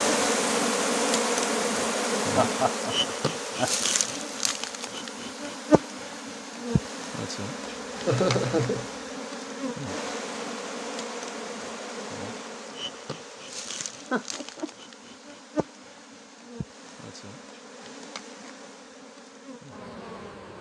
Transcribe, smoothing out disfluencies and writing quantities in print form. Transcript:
(no speech)